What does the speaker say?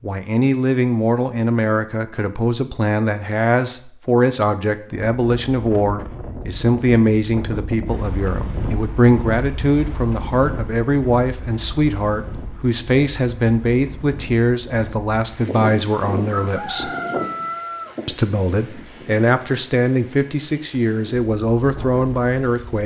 why any living mortal in America could oppose a plan that has for its object the abolition of war is simply amazing to the people of Europe. It would bring gratitude from the heart of every wife and sweetheart whose face has been bathed with tears as the last goodbyes were on their lips. To build it, and after standing 56 years, it was overthrown by an earthquake.